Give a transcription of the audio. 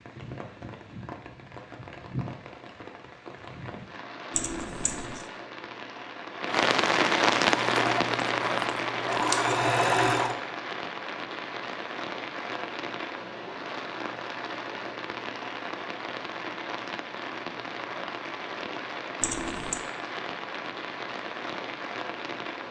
(no speech)